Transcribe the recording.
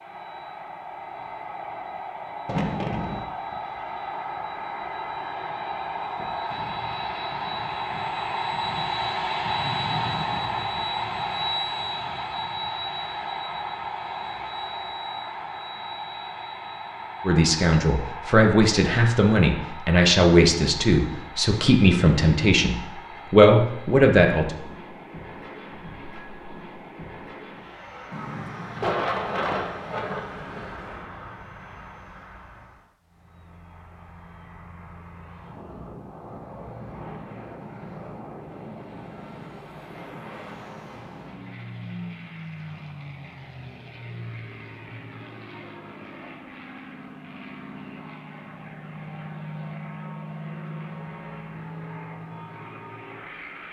Worthy scoundrel, for I've wasted half the money, and I shall waste this too, so keep me from temptation. Well, what of that altar?